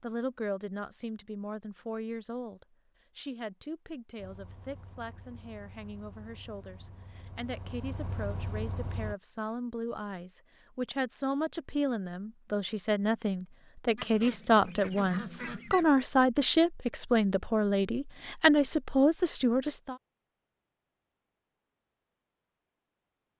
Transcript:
The little girl did not seem to be more than 4 years old. She had 2 pigtails of thick flaxen hair hanging over her shoulders, and at Katy's approach raised a pair of solemn blue eyes, which had so much appeal in them, though she said nothing, that Katy stopped at once. "On our side the ship," explained the poor lady, "and I suppose the stewardess thought